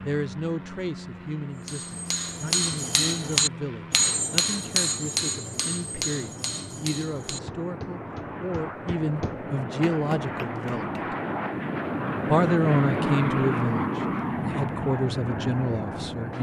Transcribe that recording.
There is no trace of human existence, not even the ruins of a village, nothing characteristic of any period, either of historical or even of geological development. Farther on I came to a village, the headquarters of a general officer.